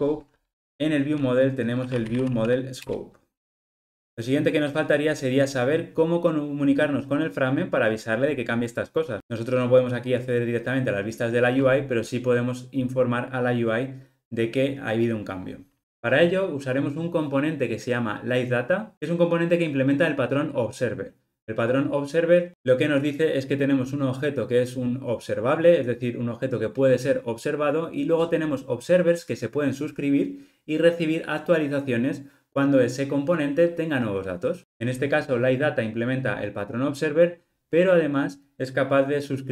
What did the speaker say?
Scope. En el View Model tenemos el View Model Scope. Lo siguiente que nos faltaría sería saber cómo comunicarnos con el fragment para avisarle de que cambie estas cosas. Nosotros no podemos aquí acceder directamente a las vistas de la UI, pero sí podemos informar a la UI de que ha habido un cambio. Para ello usaremos un componente que se llama LiveData, que es un componente que implementa el patrón Observer. El patrón Observer lo que nos dice es que tenemos un objeto que es un observable, es decir, un objeto que puede ser observado, y luego tenemos observers que se pueden suscribir y recibir actualizaciones cuando ese componente tenga nuevos datos. En este caso, LiveData implementa el patrón Observer, pero además es capaz de suscribir